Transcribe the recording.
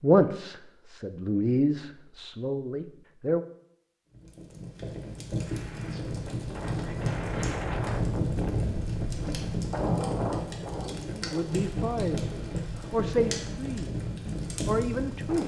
"Once," said Louise slowly, "there..." would be 5, or say 3, or even 2.